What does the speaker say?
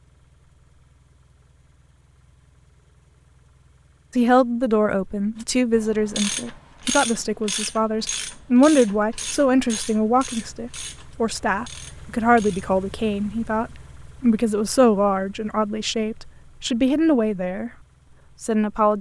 He held the door open. The 2 visitors entered. He thought the stick was his father's, and wondered why so interesting a walking stick, or staff, it could hardly be called a cane, he thought, because it was so large and oddly shaped, should be hidden away there. Said an apologetic